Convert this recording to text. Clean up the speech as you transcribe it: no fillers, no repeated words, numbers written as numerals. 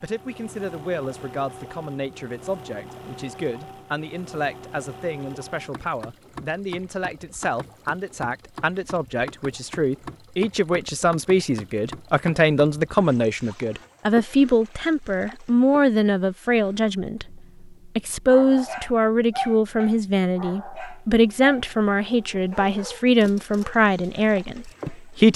But if we consider the will as regards the common nature of its object, which is good, and the intellect as a thing and a special power, then the intellect itself, and its act, and its object, which is truth, each of which is some species of good, are contained under the common notion of good. Of a feeble temper more than of a frail judgment, exposed to our ridicule from his vanity, but exempt from our hatred by his freedom from pride and arrogance.